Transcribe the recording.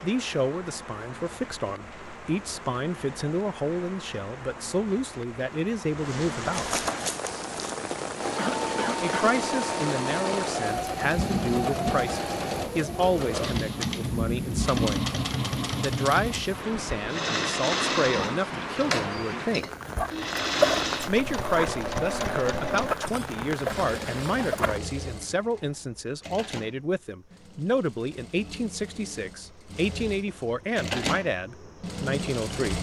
These show where the spines were fixed on. Each spine fits into a hole in the shell, but so loosely that it is able to move about. A crisis in the narrower sense has to do with prices, is always connected with money in some way. The dry, shifting sand and the salt spray are enough to kill them, you would think. Major crises thus occurred about 20 years apart, and minor crises in several instances alternated with them, notably in 1866, 1884, and, we might add, 1903.